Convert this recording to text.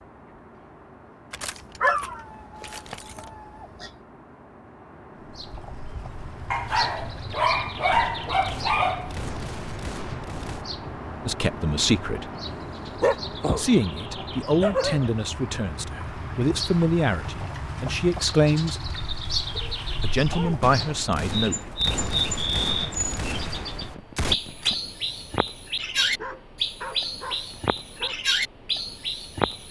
Has kept them a secret. Seeing it, the old tenderness returns to her with its familiarity, and she exclaims, a gentleman by her side nobly.